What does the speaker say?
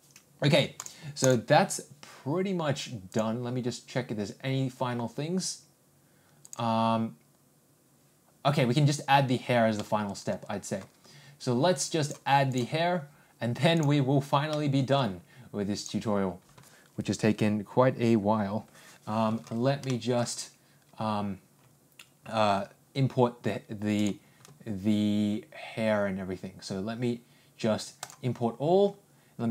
Okay, so that's pretty much done. Let me just check if there's any final things. Okay, we can just add the hair as the final step, I'd say. So let's just add the hair, and then we will finally be done with this tutorial, which has taken quite a while. Let me just import the hair and everything. So let me just import all.